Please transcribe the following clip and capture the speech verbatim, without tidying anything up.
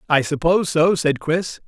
"I suppose so," said Chris.